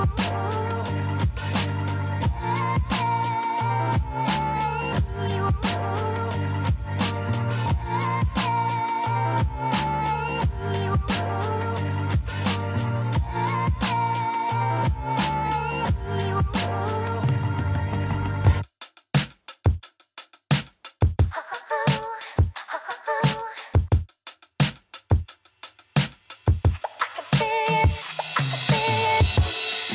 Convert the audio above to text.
(no speech)